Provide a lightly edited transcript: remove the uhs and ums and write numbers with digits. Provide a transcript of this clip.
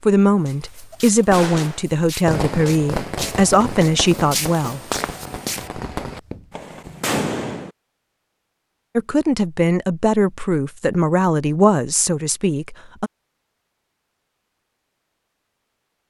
For the moment, Isabelle went to the Hotel de Paris as often as she thought well. There couldn't have been a better proof that morality was, so to speak,